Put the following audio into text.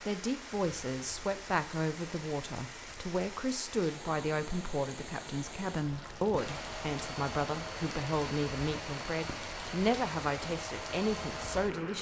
Their deep voices swept back over the water to where Chris stood by the open port of the captain's cabin. "Lord," answered my brother, who beheld neither meat nor bread, "never have I tasted anything so delicious.